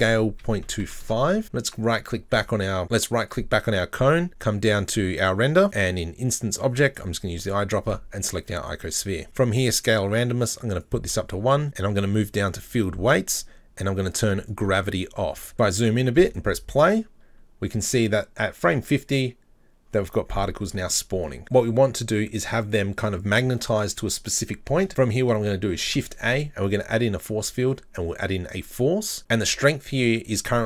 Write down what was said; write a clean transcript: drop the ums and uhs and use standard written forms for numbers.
scale 0.25. Let's right click back on our cone, come down to our render, and in instance object, I'm just going to use the eyedropper and select our icosphere. From here, scale randomness, I'm going to put this up to 1, and I'm going to move down to field weights, and I'm going to turn gravity off. If I zoom in a bit and press play, we can see that at frame 50, that we've got particles now spawning. What we want to do is have them kind of magnetized to a specific point. From here, what I'm going to do is Shift A, and we're going to add in a force field, and we'll add in a force. And the strength here is currently